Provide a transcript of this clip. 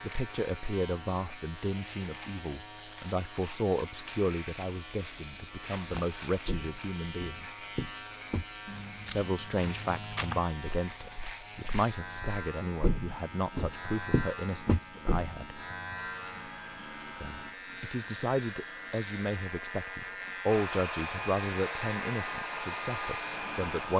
The picture appeared a vast and dim scene of evil, and I foresaw obscurely that I was destined to become the most wretched of human beings. Several strange facts combined against her, which might have staggered anyone who had not such proof of her innocence as I had. It is decided, as you may have expected, all judges had rather that 10 innocents should suffer than that one